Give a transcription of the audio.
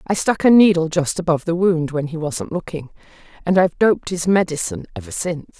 I stuck a needle just above the wound when he wasn't looking, and I've doped his medicine ever since.